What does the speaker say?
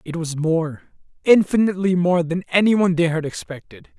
It was more, infinitely more than anyone there had expected.